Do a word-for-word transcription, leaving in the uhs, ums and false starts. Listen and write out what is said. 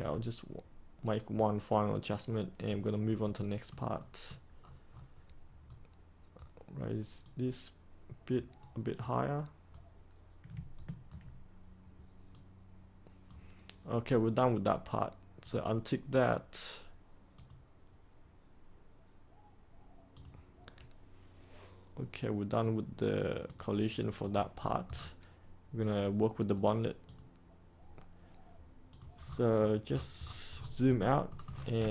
I'll just make one final adjustment and I'm going to move on to the next part. Raise this bit a bit higher. Okay, we're done with that part. So untick that. Okay, we're done with the collision for that part. We're gonna work with the bonnet. So just zoom out and